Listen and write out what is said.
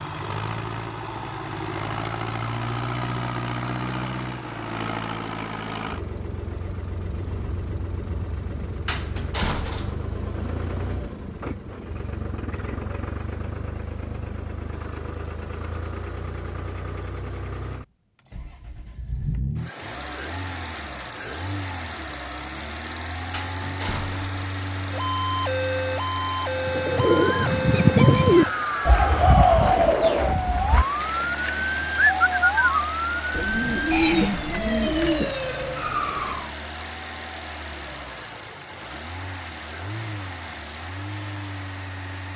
(no speech)